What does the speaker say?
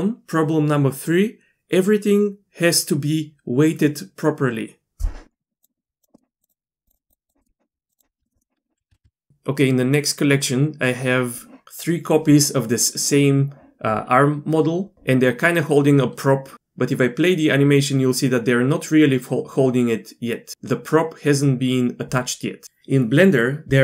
Problem number 3. Everything has to be weighted properly. Okay, in the next collection, I have 3 copies of this same arm model, and they're kind of holding a prop. But if I play the animation, you'll see that they're not really holding it yet. The prop hasn't been attached yet. In Blender, there